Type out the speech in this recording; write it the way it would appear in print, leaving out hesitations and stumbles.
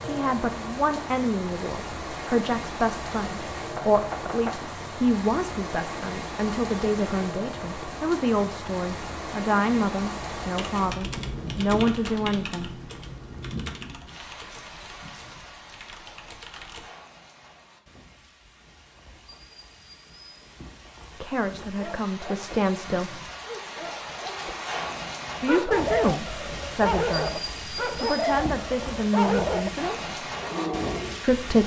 He had but one enemy in the world, her Jack's best friend, or at least he was his best friend until the date of her engagement. It was the old story: a dying mother, no father, no one to do anything. Carriage that had come to a standstill. "Do you presume," said the girl, "to pretend that this is a merely incident?" Trip